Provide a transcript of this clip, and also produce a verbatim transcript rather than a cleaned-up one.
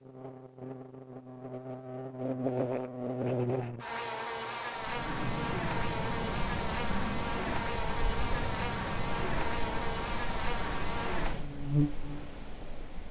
(no speech)